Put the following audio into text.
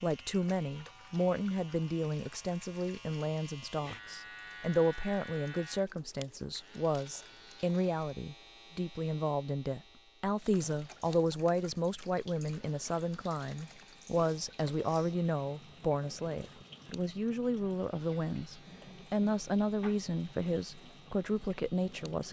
Like too many, Morton had been dealing extensively in lands and stocks, and though apparently in good circumstances, was, in reality, deeply involved in debt. Althesa, although as white as most white women in a southern clime, was, as we already know, born a slave. He was usually ruler of the winds, and thus another reason for his quadruplicate nature was